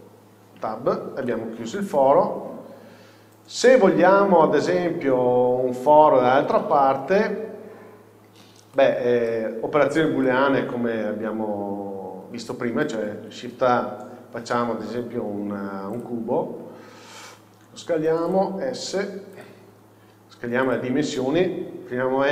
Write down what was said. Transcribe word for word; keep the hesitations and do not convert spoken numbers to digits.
tab, abbiamo chiuso il foro. Se vogliamo ad esempio un foro dall'altra parte, beh, eh, operazioni booleane come abbiamo visto prima, cioè shift A, facciamo ad esempio un, un cubo, lo scaliamo, S, scaliamo le dimensioni, prima